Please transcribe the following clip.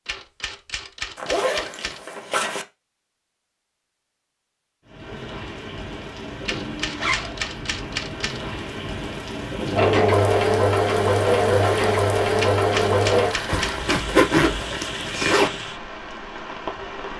(no speech)